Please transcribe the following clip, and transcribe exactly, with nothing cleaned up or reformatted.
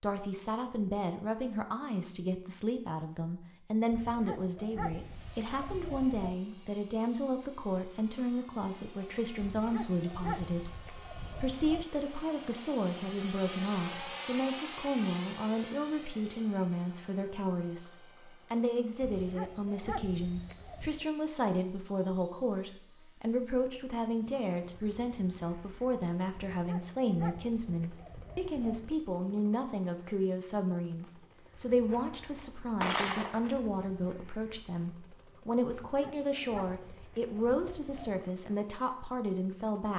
Dorothy sat up in bed, rubbing her eyes to get the sleep out of them, and then found it was daybreak. It happened one day that a damsel of the court, entering the closet where Tristram's arms were deposited, perceived that a part of the sword had been broken off. The knights of Cornwall are in ill repute in romance for their cowardice, and they exhibited it on this occasion. Tristram was cited before the whole court, and reproached with having dared to present himself before them after having slain their kinsman. Dick and his people knew nothing of Coo ee oh's submarines, so they watched with surprise as the underwater boat approached them. When it was quite near the shore, it rose to the surface and the top parted and fell back.